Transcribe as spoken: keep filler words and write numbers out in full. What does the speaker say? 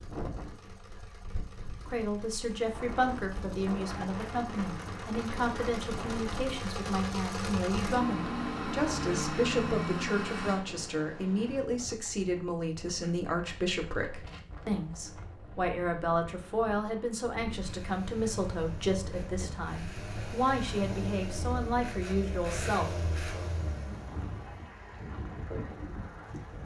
Cradle was Sir Geoffrey Bunker for the amusement of the company, and in confidential communications with my aunt Mary Drummond. Justus, Bishop of the Church of Rochester, immediately succeeded Mellitus in the archbishopric. Things. Why Arabella Trefoil had been so anxious to come to Mistletoe just at this time. Why she had behaved so unlike her usual self.